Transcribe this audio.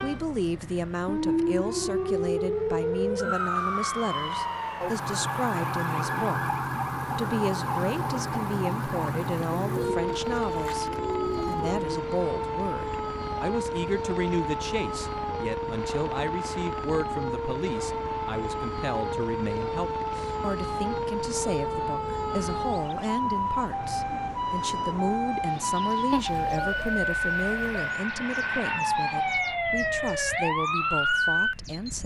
We believe the amount of ill circulated by means of anonymous letters, as described in this book, to be as great as can be imported in all the French novels, and that is a bold word. I was eager to renew the chase, yet until I received word from the police, I was compelled to remain helpless. Or to think and to say of the book, as a whole and in parts, and should the mood and summer leisure ever permit a familiar and intimate acquaintance with it, we trust they will be both thought and